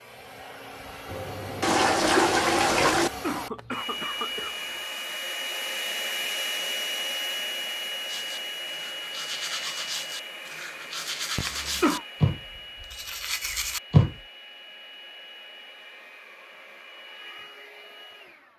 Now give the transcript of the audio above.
(no speech)